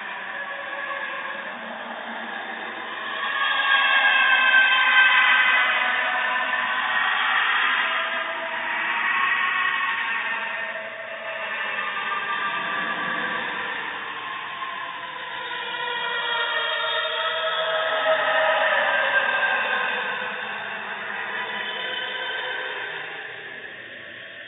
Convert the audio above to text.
(no speech)